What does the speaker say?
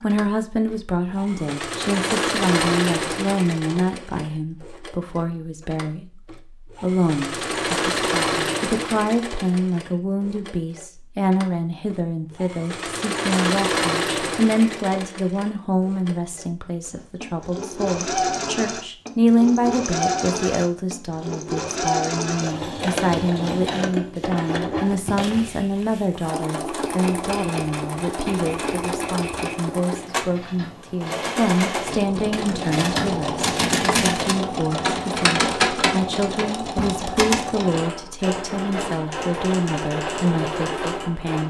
When her husband was brought home dead, she insisted on being left alone in the night by him before he was buried. Alone, with a cry of pain like a wounded beast, Anna ran hither and thither, seeking a refuge, and then fled to the one home and resting place of the troubled soul, the church. Kneeling by the bed was the eldest daughter of the expiring man, reciting the litany of the dying, and the sons and another daughter, then a daughter-in-law, repeated the responses in voices broken with tears. Then, standing and turning to the rest, with a subdued voice, he said, "My children, it has pleased the Lord to take to himself your dear mother and my faithful companion.